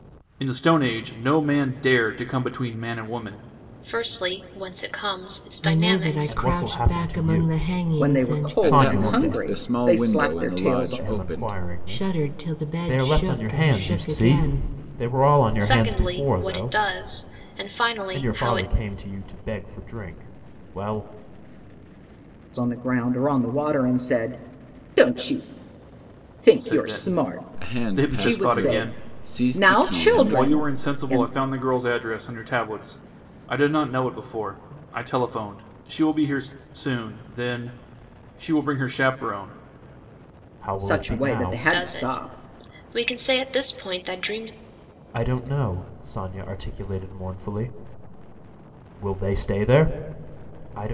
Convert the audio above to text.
In the Stone Age, no man dared to come between man and woman. Firstly, whence it comes, its dynamics. I crashed back among the hangings. When they were cold and hungry, they slapped their tails open. Shuddered till the bed shook. They are left on your hands, you see. They were all on your hands before, though. Secondly, what it does, and finally, and your father came to you to beg for drink. Well, on the ground or on the water and said, "Don't you think you're smart?" They just thought again. Now, children. While you were insensible, I found the girl's address on your tablets. I did not know it before. I telephoned. She will be here soon. Then, she will bring her chaperone. Such a way that they had to stop. We can say at this point that dream... I don't know, Sonia articulated mournfully. Will they stay there?